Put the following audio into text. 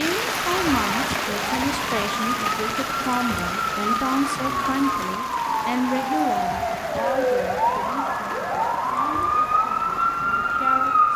How much with illustration a wicked combat went on so tranquilly and regularly all the way.